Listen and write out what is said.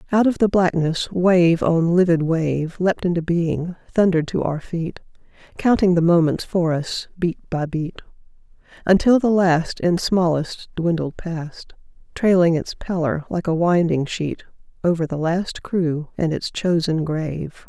Out of the blackness, wave on livid wave leapt into being, thundered to our feet, counting the moments for us, beat by beat, until the last and smallest dwindled past, trailing its pallor like a winding sheet over the last crew and its chosen grave.